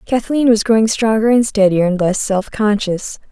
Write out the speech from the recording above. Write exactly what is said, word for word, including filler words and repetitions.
Kathleen was growing stronger and steadier and less self-conscious.